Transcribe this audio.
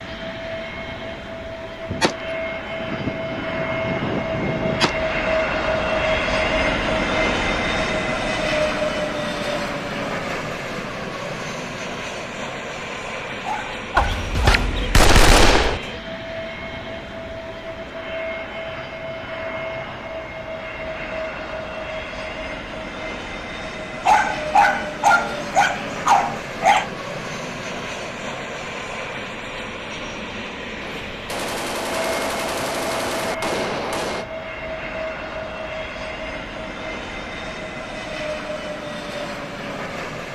(no speech)